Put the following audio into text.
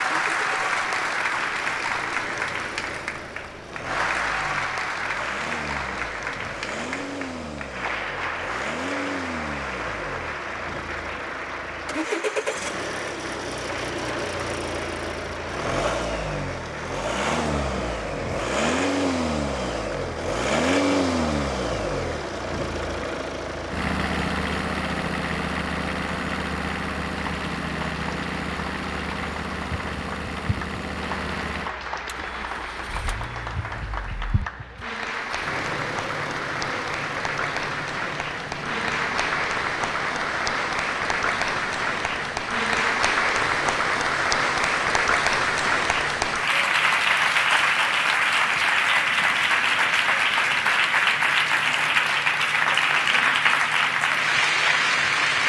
(no speech)